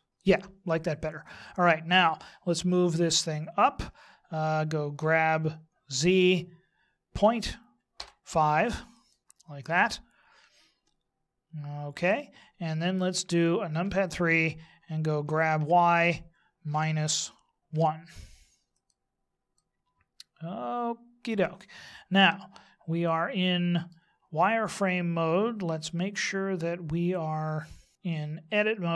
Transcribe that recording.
Yeah, like that better. All right, now let's move this thing up. Go grab Z 0.5, like that. Okay, and then let's do a numpad 3 and go grab Y minus 1. Okie doke. Now, we are in wireframe mode. Let's make sure that we are in edit mode.